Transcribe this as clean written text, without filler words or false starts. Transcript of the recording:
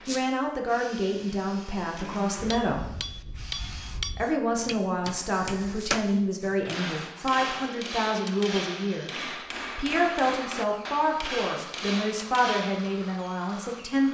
He ran out the garden gate and down the path across the meadow, every once in a while stopping and pretending he was very angry. 500,000 rubles a year. Pierre felt himself far poorer than when his father had made him an allowance of 10,000